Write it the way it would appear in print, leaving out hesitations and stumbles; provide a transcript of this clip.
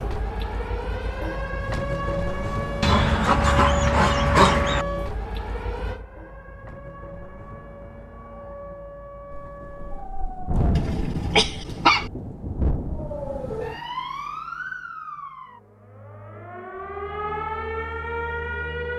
(no speech)